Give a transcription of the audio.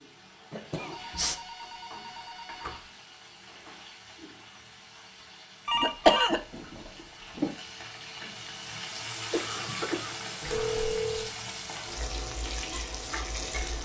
(no speech)